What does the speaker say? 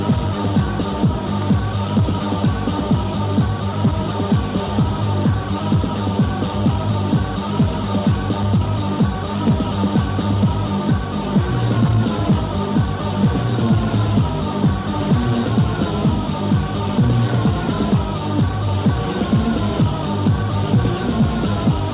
(no speech)